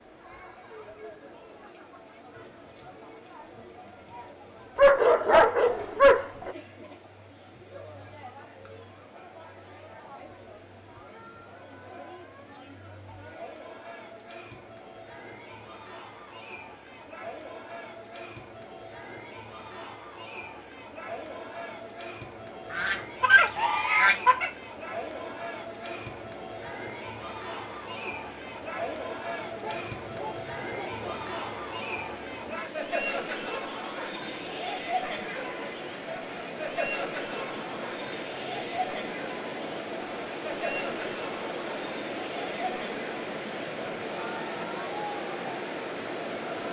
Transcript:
(no speech)